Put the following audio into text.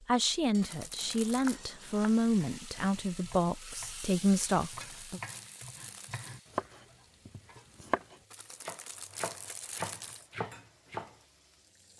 As she entered, she leant for a moment out of the box, taking stock.